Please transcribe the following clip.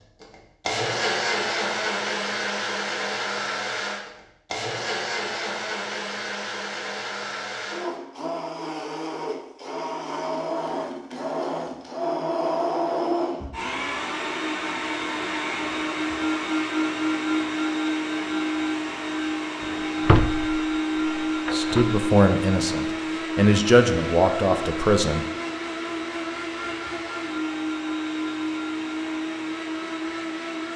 Stood before him innocent, and his judgment walked off to prison.